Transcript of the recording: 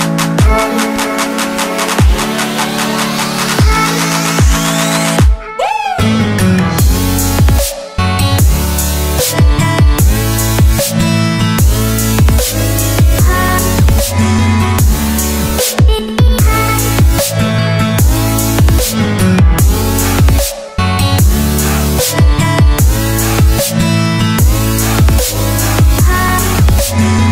(no speech)